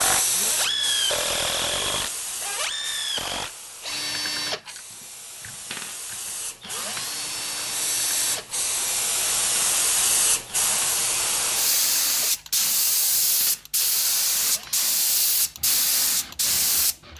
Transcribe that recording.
(no speech)